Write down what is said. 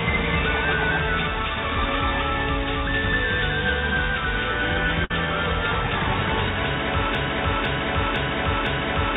(no speech)